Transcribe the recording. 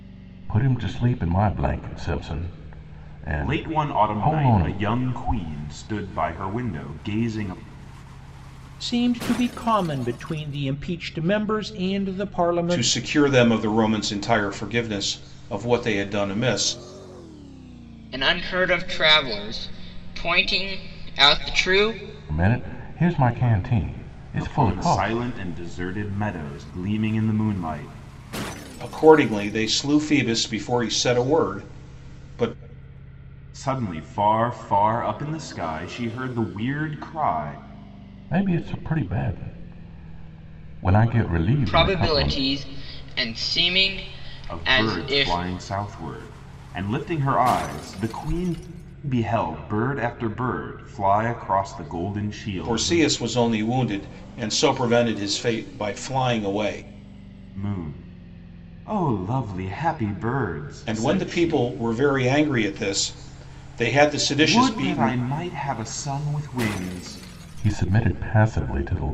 Put him to sleep in my blanket, Simpson. And late one autumn night, a young queen stood by her window, gazing. Seemed to be common between the impeached members and the Parliament to secure them of the Romans' entire forgiveness of what they had done amiss. And unheard of travelers, pointing out the true. A minute, here's my canteen. It's full of coffee. Silent and deserted meadows gleaming in the moonlight. Accordingly, they slew Phoebus before he said a word, but suddenly, far, far up in the sky, she heard the weird cry. Maybe it's a pretty bad one. When I get relieved, probabilities and seeming of birds flying southward, and lifting her eyes, the queen beheld bird after bird fly across the golden shield. Perseus was only wounded, and so prevented his fate by flying away. Moon. Oh, lovely, happy birds. And when the people were very angry at this, they had the seditious beaten. Would that I might have a son with wings. He submitted passively to the